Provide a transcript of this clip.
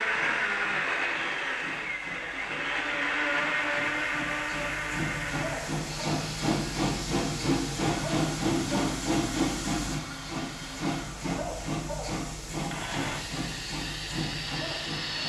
(no speech)